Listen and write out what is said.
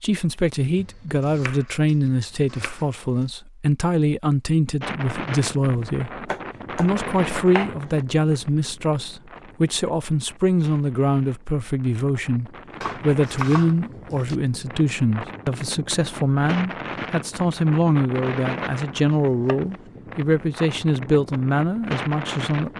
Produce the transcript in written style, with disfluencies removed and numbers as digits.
Chief Inspector Heat got out of the train in a state of thoughtfulness, entirely untainted with disloyalty, and was quite free of that jealous mistrust which so often springs on the ground of perfect devotion, whether to women or to institutions. Of a successful man had taught him long ago that, as a general rule, your reputation is built on manner as much as on